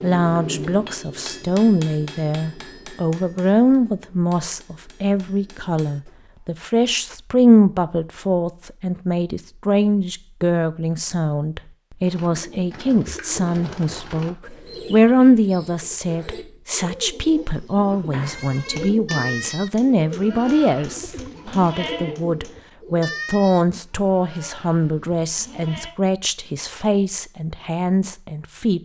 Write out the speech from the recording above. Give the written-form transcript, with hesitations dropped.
Large blocks of stone lay there, overgrown with moss of every color. The fresh spring bubbled forth and made a strange gurgling sound. It was a king's son who spoke, whereon the others said, "Such people always want to be wiser than everybody else." Part of the wood where thorns tore his humble dress and scratched his face and hands and feet